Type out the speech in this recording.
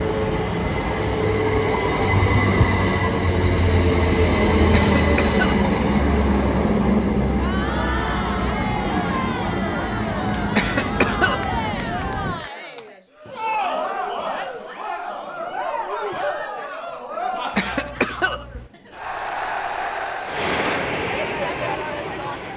(no speech)